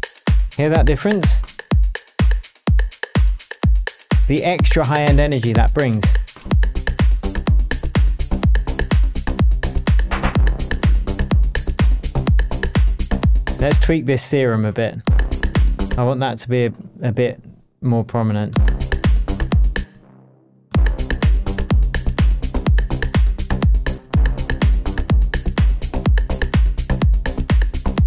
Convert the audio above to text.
Hear that difference? The extra high-end energy that brings. Let's tweak this serum a bit. I want that to be a bit more prominent.